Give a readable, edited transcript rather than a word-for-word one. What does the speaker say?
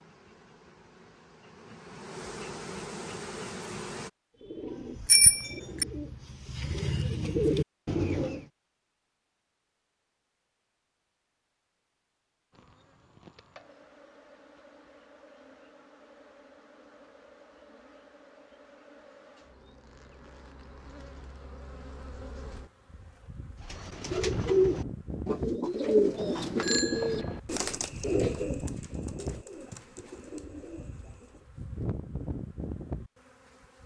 (no speech)